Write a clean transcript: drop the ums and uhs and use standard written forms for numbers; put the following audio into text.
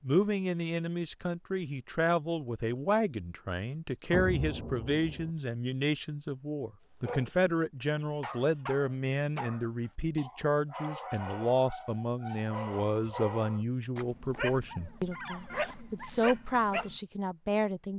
Moving in the enemy's country, he traveled with a wagon train to carry his provisions and munitions of war. The Confederate generals led their men in the repeated charges, and the loss among them was of unusual proportion. Beautiful, but so proud that she could not bear to think